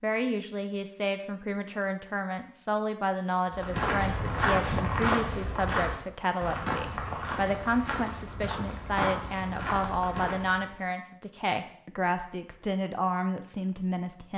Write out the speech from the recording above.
Very usually he is saved from premature interment solely by the knowledge of his friends that he has been previously subject to catalepsy, by the consequent suspicion excited, and, above all, by the non-appearance of decay. He grasped the extended arm that seemed to menace him.